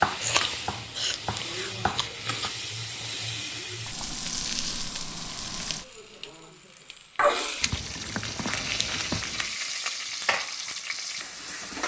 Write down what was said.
(no speech)